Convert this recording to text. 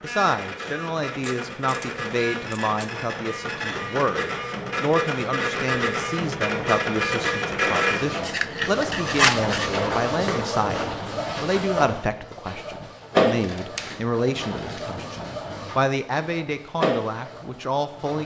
Besides, general ideas cannot be conveyed to the mind without the assistance of words, nor can the understanding seize them without the assistance of propositions. Let us begin, therefore, by laying aside ideas, for they do not affect the question, but made, in relation to this question, by the Abbé de Condillac, which all fully